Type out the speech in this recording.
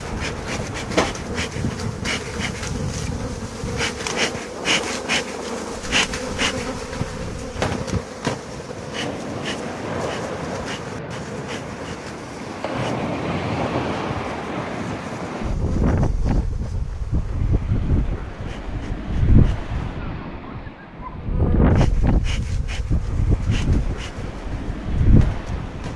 (no speech)